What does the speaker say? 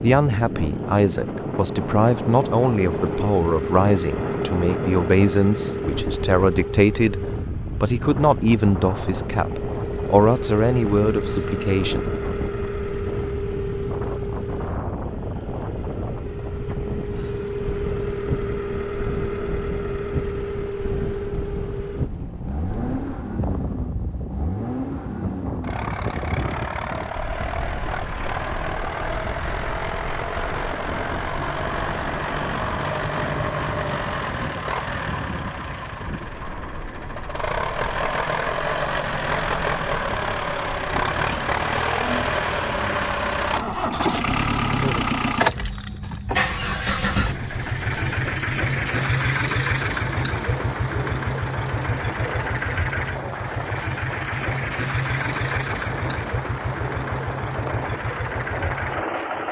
The unhappy Isaac was deprived not only of the power of rising to make the obeisance which his terror dictated, but he could not even doff his cap or utter any word of supplication.